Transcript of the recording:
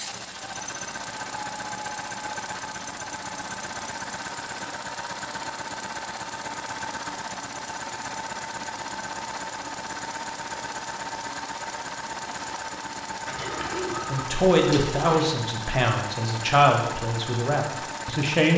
And toyed with thousands of pounds as a child plays with a rabbit. It's a shame